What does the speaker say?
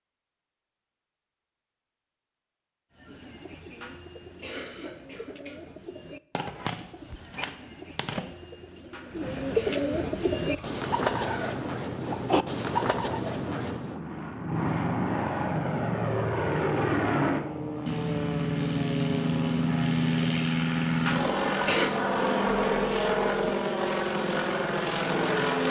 (no speech)